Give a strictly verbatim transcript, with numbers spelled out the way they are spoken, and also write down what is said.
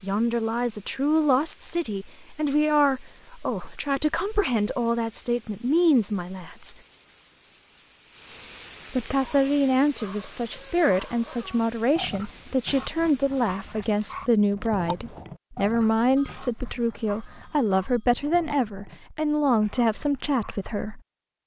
Yonder lies a true lost city, and we are... Oh, try to comprehend all that statement means, my lads." But Catherine answered with such spirit and such moderation that she turned the laugh against the new bride. "Never mind," said Petruchio. "I love her better than ever, and long to have some chat with her."